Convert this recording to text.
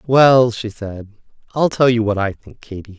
"Well," she said, "I'll tell you what I think, Katie.